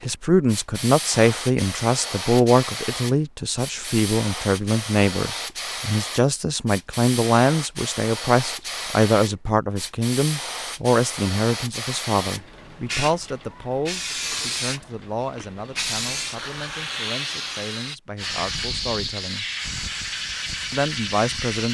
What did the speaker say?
His prudence could not safely entrust the bulwark of Italy to such feeble and turbulent neighbours, and his justice might claim the lands which they oppressed, either as a part of his kingdom, or as the inheritance of his father. Repulsed at the Poles, he turned to the law as another channel, supplementing forensic failings by his artful storytelling. President and Vice President